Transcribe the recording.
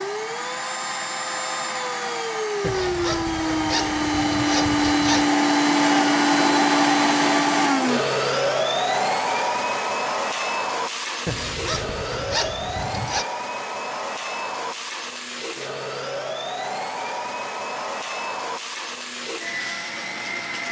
(no speech)